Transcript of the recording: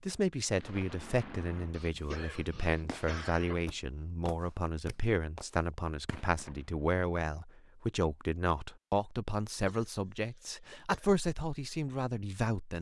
This may be said to be a defect in an individual if he depends for evaluation more upon his appearance than upon his capacity to wear well, which Oak did not. Talked upon several subjects. At first I thought he seemed rather devout than